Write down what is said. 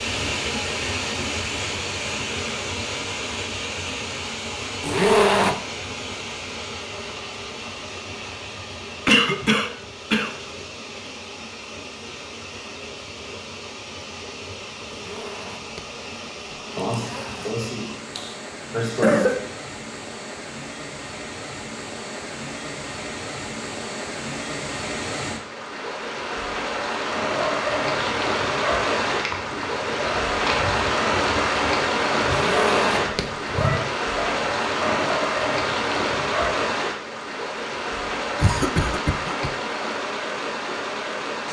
First place.